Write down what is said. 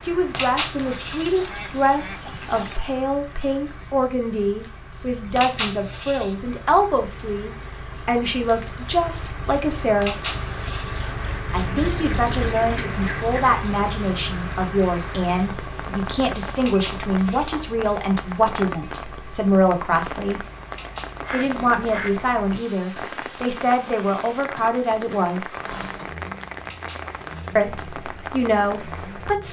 She was dressed in the sweetest dress of pale pink organdy with dozens of frills and elbow sleeves, and she looked just like a seraph. I think you'd better learn to control that imagination of yours, Anne. You can't distinguish between what is real and what isn't, said Marilla crossly. They didn't want me at the asylum either. They said they were overcrowded as it was. You know, but